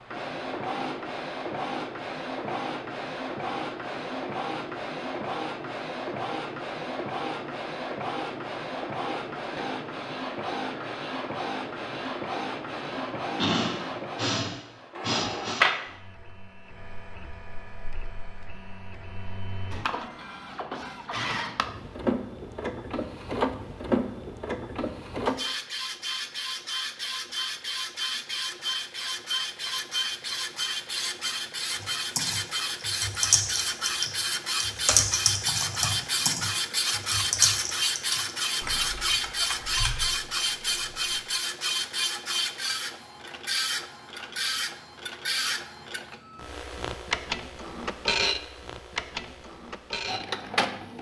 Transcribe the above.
(no speech)